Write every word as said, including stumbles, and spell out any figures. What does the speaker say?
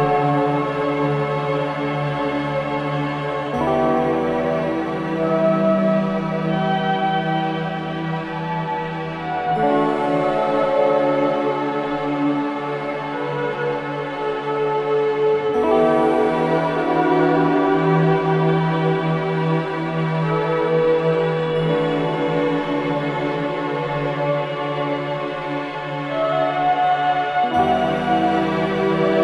(no speech)